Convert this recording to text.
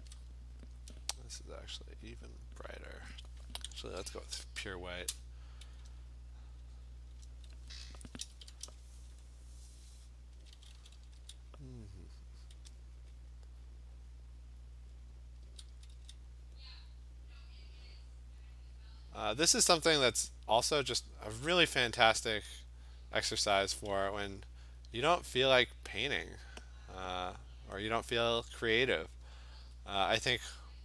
This is actually even brighter. Actually, let's go with pure white. This is something that's also just a really fantastic exercise for when you don't feel like painting or you don't feel creative. I think